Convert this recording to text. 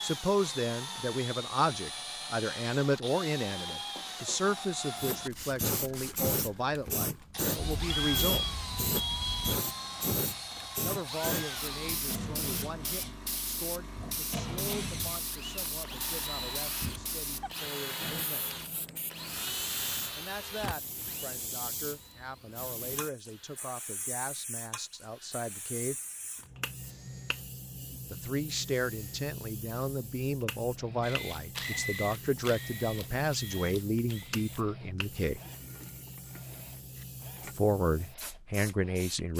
Suppose then that we have an object, either animate or inanimate, the surface of which reflects only ultraviolet light. What will be the result? Another volley of grenades with only one hit scored. It slowed the monster somewhat, but did not arrest the steady flow of movement. And that's that, French doctor. Half an hour later, as they took off their gas masks outside the cave, the three stared intently down the beam of ultraviolet light, which the doctor directed down the passageway leading deeper into the cave. Forward, hand grenades in